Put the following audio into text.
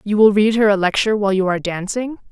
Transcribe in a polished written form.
You will read her a lecture while you are dancing?